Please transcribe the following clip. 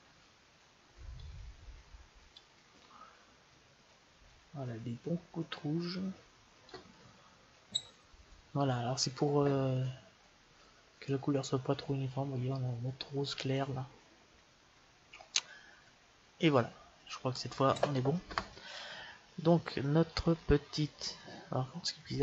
Voilà, des bons côtes rouges. Voilà, alors c'est pour que la couleur soit pas trop uniforme. Vous voyez, on a notre rose clair là. Et voilà, je crois que cette fois on est bon. Donc notre petite... Alors, ce qui est bizarre,